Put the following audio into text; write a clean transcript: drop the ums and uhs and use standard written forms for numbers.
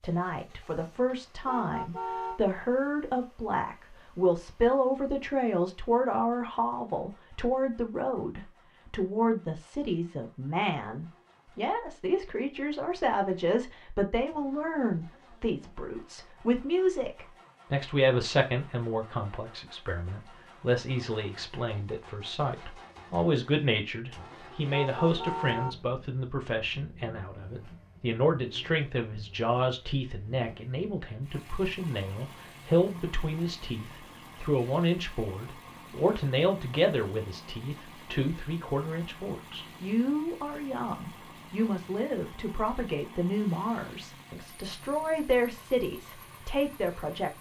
Tonight, for the first time, the herd of black will spill over the trails toward our hovel, toward the road, toward the cities of man. Yes, these creatures are savages, but they will learn, these brutes, with music. Next we have a second and more complex experiment, less easily explained at first sight. Always good-natured, he made a host of friends both in the profession and out of it. The inordinate strength of his jaws, teeth, and neck enabled him to push a nail held between his teeth through a 1-inch board, or to nail together with his teeth 2 3/4-inch boards. You are young. You must live to propagate the new Mars. Destroy their cities. Take their projectiles.